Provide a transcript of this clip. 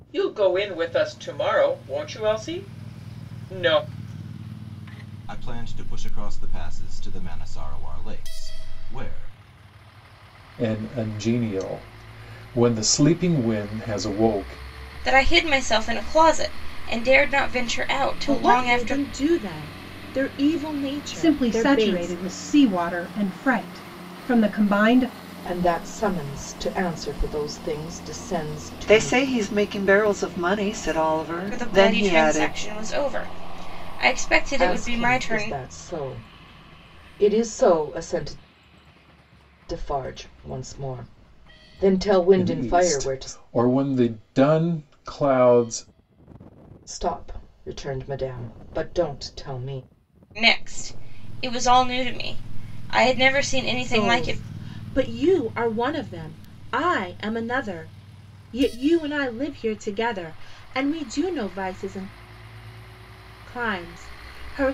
You'll go in with us tomorrow, won't you, Elsie? No. I planned to push across the passes to the Manasarowar Lakes, where... An ungenial. When the sleeping wind has awoke. That I hid myself in a closet, and dared not venture out till long after... Why do they do that? Their evil nature. Simply saturated with seawater and fright. From the combined... And that summons to answer for those things descends to... They say he's making barrels of money, said Oliver. The bloody transaction was over. I expected it would be my turn. Is that so? It is so, assented Defarge once more. Then tell wind and fire where to... Or when the dun clouds... Stop, returned Madame, but don't tell me. Next. It was all new to me. I had never seen anything like it. But you are one of them. I am another. Yet you and I live here together, and we do know vices and crimes.